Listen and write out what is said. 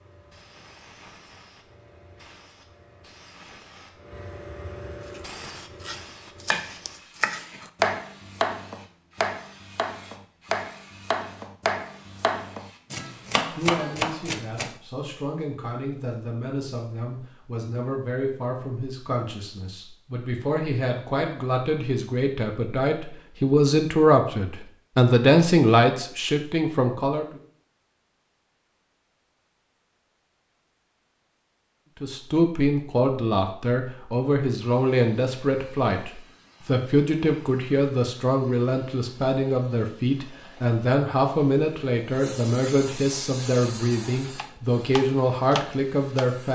Yeah, I see that. So strong and cunning that the menace of them was never very far from his consciousness. But before he had quite glutted his great appetite, he was interrupted, and the dancing lights, shifting from color to stoop in cold laughter over his lonely and desperate flight. The fugitive could hear the strong, relentless padding of their feet, and then half a minute later the measured hiss of their breathing, the occasional hard click of their